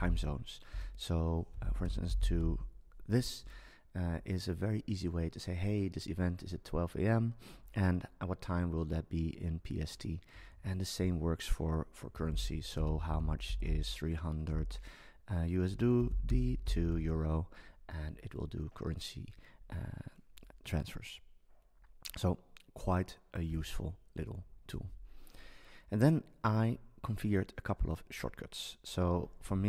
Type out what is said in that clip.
time zones. So for instance, this is a very easy way to say, hey, this event is at 12 a.m. and at what time will that be in PST? And the same works for currency. So how much is 300 USD to euro, and it will do currency transfers. So quite a useful little tool. And then I configured a couple of shortcuts. So for me,